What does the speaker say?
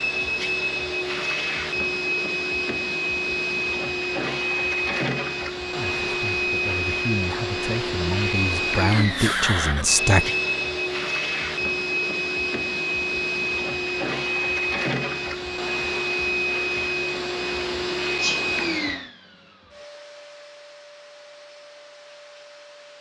Human habitation among these brown ditches and stacks.